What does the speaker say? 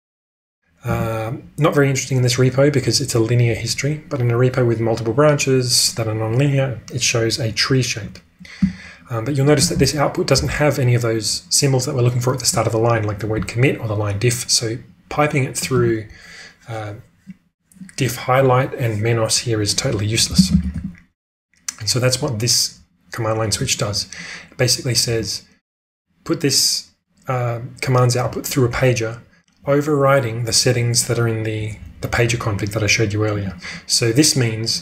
Not very interesting in this repo because it's a linear history, but in a repo with multiple branches that are nonlinear, it shows a tree shape. But you'll notice that this output doesn't have any of those symbols that we're looking for at the start of the line, like the word commit or the line diff. So piping it through diff highlight and menos here is totally useless. And so that's what this command line switch does. It basically says, put this command's output through a pager, overriding the settings that are in the pager config that I showed you earlier. So this means